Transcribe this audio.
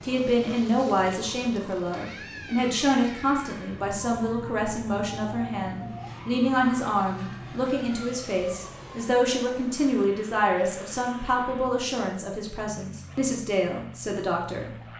He had been in no wise ashamed of her love, and had shown it constantly by some little caressing motion of her hand, leaning on his arm, looking into his face, as though she were continually desirous of some palpable assurance of his presence. "Mrs. Dale," said the doctor.